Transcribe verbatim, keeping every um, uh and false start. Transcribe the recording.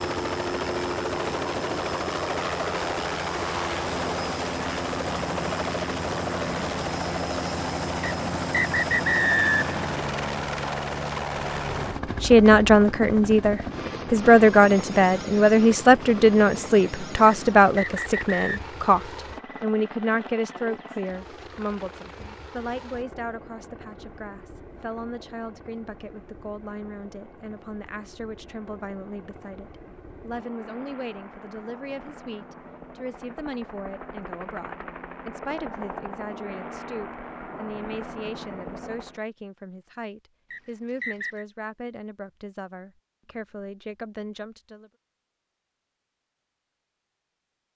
She had not drawn the curtains either. His brother got into bed, and whether he slept or did not sleep, tossed about like a sick man, coughed, and when he could not get his throat clear, mumbled something. The light blazed out across the patch of grass, fell on the child's green bucket with the gold line round it, and upon the aster which trembled violently beside it. Levin was only waiting for the delivery of his wheat, to receive the money for it, and go abroad. In spite of his exaggerated stoop, and the emaciation that was so striking from his height, his movements were as rapid and abrupt as ever. Carefully, Jacob then jumped deliberately.